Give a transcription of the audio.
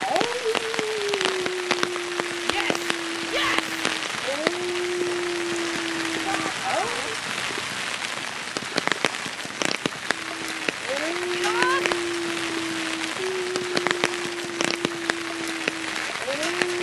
(no speech)